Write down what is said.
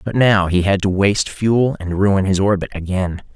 But now he had to waste fuel and ruin his orbit again.